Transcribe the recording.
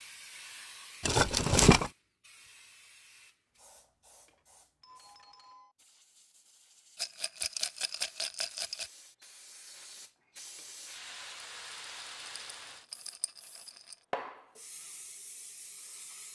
(no speech)